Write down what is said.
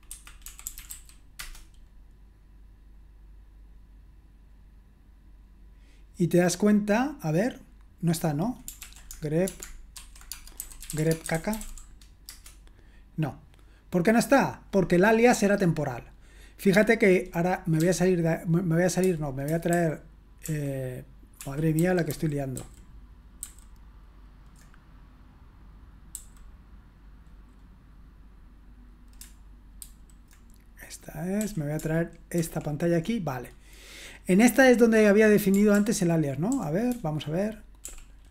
Y te das cuenta, a ver, no está, ¿no? grep caca. No. ¿Por qué no está? Porque el alias era temporal. Fíjate que ahora me voy a salir, me voy a traer, madre mía la que estoy liando. Esta es, me voy a traer esta pantalla aquí, vale. En esta es donde había definido antes el alias, ¿no? A ver, vamos a ver.